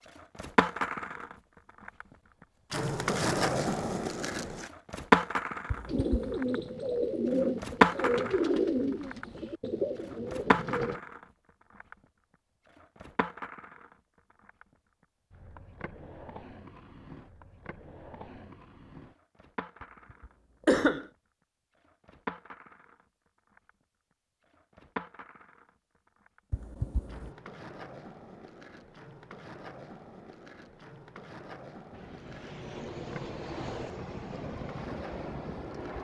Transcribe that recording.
(no speech)